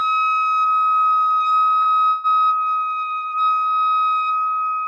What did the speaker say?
(no speech)